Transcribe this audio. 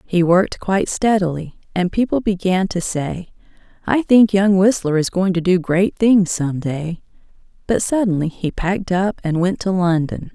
He worked quite steadily, and people began to say, "I think young Whistler is going to do great things someday." But suddenly he packed up and went to London.